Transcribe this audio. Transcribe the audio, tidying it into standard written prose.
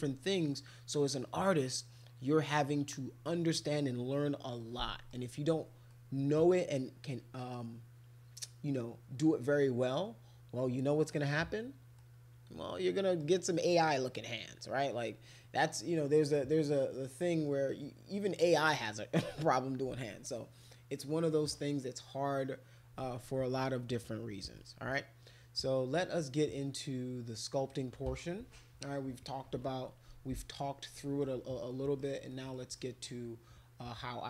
different things. So as an artist, you're having to understand and learn a lot. And if you don't know it and can, you know, do it very well, well, you know what's going to happen? Well, you're going to get some AI looking hands, right? Like that's, you know, there's a thing where even AI has a problem doing hands. So it's one of those things that's hard for a lot of different reasons. All right. So let us get into the sculpting portion. All right. We've talked through it a little bit, and now let's get to how